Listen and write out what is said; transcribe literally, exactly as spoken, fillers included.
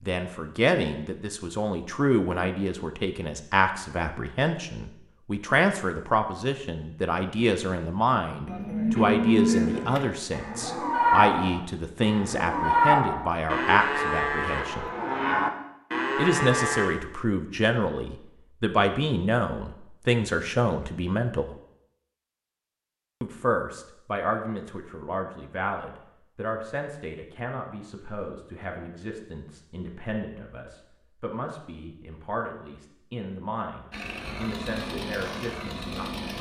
then forgetting that this was only true when ideas were taken as acts of apprehension, we transfer the proposition that ideas are in the mind to ideas in the other sense, that is to the things apprehended by our acts of apprehension. It is necessary to prove generally that by being known, things are shown to be mental. First, by arguments which are largely valid, that our sense data cannot be supposed to have an existence independent of us, but must be, in part at least, in the mind, in the sense that their existence is not